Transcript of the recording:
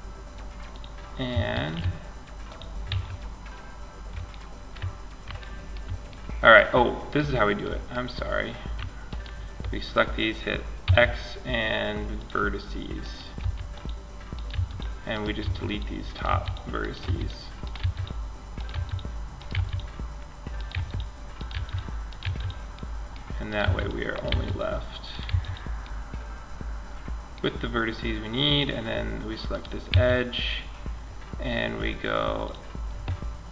And alright, oh, this is how we do it. I'm sorry. We select these, hit X and vertices. And we just delete these top vertices. And that way we are only left with the vertices we need, and then we select this edge and we go